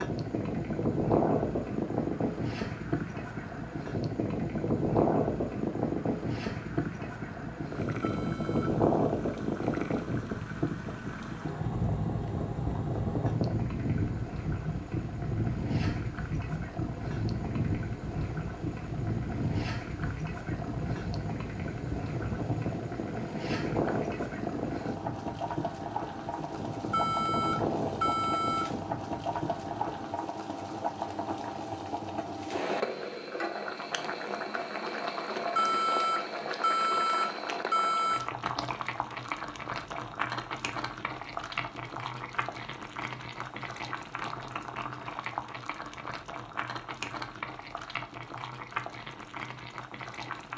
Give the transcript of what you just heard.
(no speech)